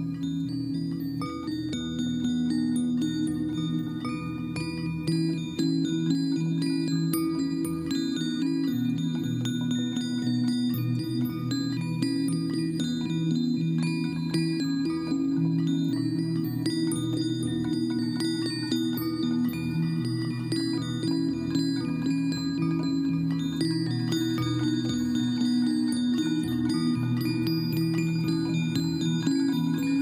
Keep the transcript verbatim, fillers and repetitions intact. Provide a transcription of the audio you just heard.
(no speech)